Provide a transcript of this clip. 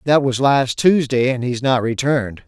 That was last Tuesday, and he's not returned.